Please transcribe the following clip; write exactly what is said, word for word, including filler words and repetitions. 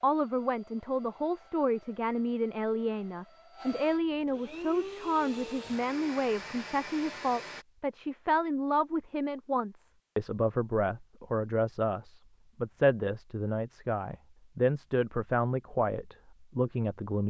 Oliver went and told the whole story to Ganymede and Aliena, and Aliena was so charmed with his manly way of confessing his fault that she fell in love with him at once. Above her breath, or address us, but said this to the night sky, then stood profoundly quiet, looking at the gloomy